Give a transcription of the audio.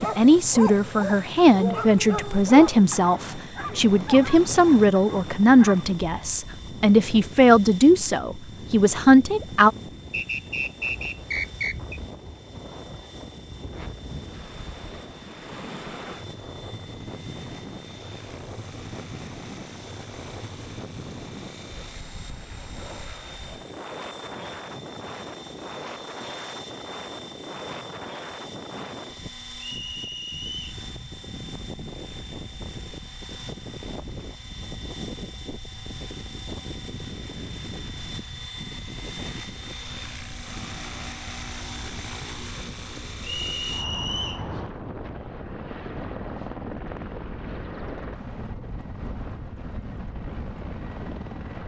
If any suitor for her hand ventured to present himself, she would give him some riddle or conundrum to guess, and if he failed to do so, he was hunted out.